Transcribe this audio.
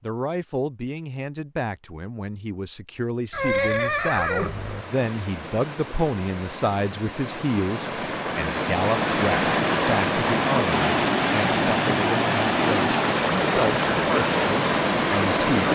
the rifle being handed back to him when he was securely seated in the saddle. Then he dug the pony in the sides with his heels and galloped west back to the armory and buckled it in his place 2 belts of horses and 2